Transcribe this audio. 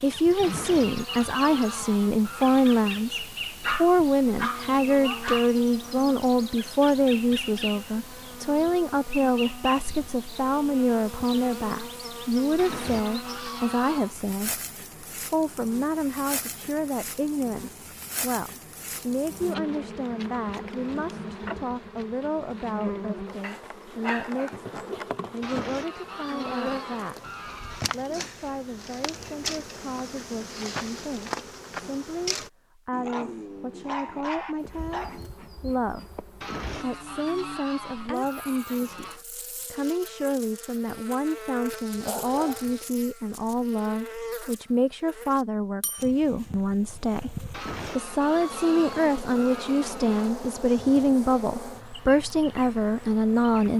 If you had seen, as I have seen in foreign lands, poor women, haggard, dirty, grown old before their youth was over, toiling uphill with baskets of foul manure upon their backs, you would have said, as I have said, "Oh, for Madam How to cure that ignorance." Well, to make you understand that, we must talk a little about earthquakes and what makes them. And in order to find out that, let us try the very simplest cause of which we can think. Simply, out of, what shall I call it, my child? Love. That same sense of love and duty, coming surely from that one fountain of all duty and all love, which makes your Father work for you in one stay. The solid seeming earth on which you stand is but a heaving bubble, bursting ever and anon in